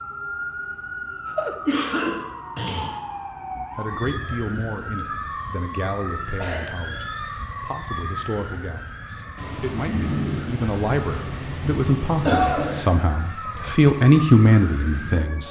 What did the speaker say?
had a great deal more in it than a gallery of paleontology, possibly historical galleries. It might be even a library, but it was impossible, somehow, to feel any humanity in the things